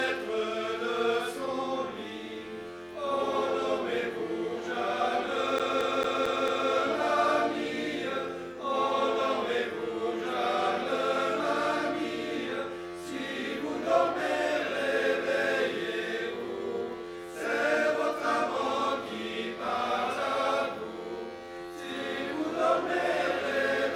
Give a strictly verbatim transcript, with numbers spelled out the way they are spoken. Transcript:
(no speech)